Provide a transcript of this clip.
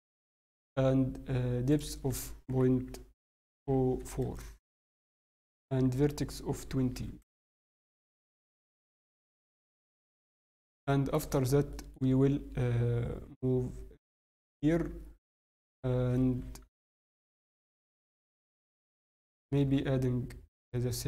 and depth of 0.04 and vertex of 20. And after that we will move here and maybe adding the same